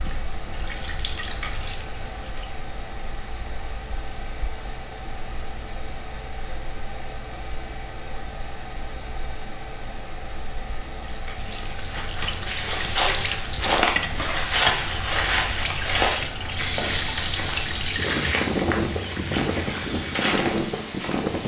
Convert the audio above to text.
(no speech)